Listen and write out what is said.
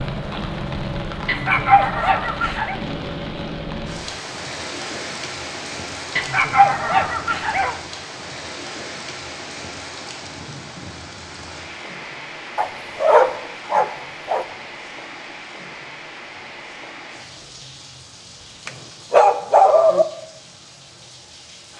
(no speech)